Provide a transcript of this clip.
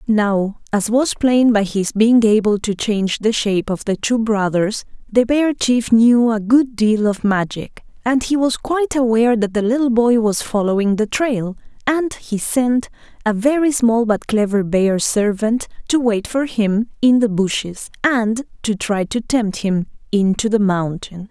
Now, as was plain by his being able to change the shape of the two brothers, the bear chief knew a good deal of magic, and he was quite aware that the little boy was following the trail, and he sent a very small but clever bear servant to wait for him in the bushes and to try to tempt him into the mountain.